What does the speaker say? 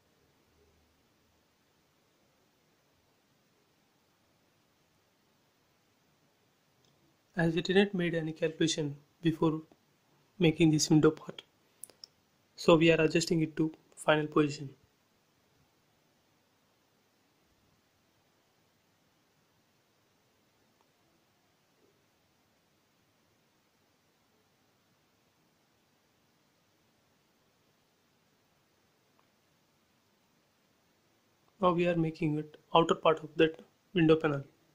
As we didn't made any calculation before making this window part, so we are adjusting it to final position. Now we are making it outer part of that window panel.